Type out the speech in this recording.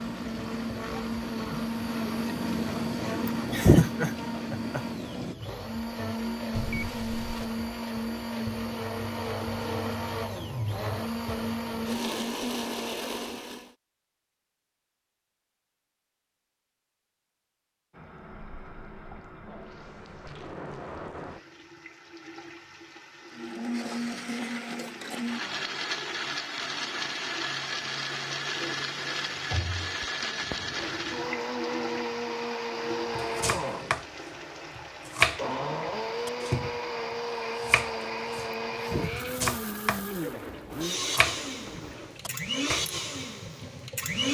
(no speech)